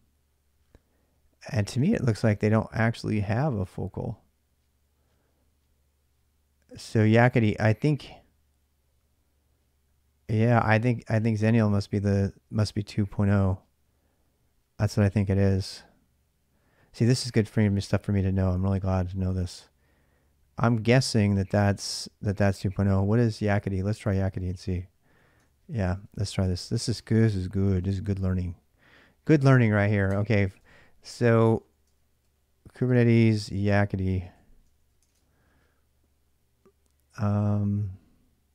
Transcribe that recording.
And to me, it looks like they don't actually have a focal. So Yakety, I think, yeah, I think Xennial must be 2.0. That's what I think it is. See, this is good stuff for me to know. I'm really glad to know this. I'm guessing that's 2.0. What is Yakety? Let's try Yakety and see. Yeah, let's try this. This is good. This is good. This is good learning. Good learning right here. Okay, so Kubernetes Yakety.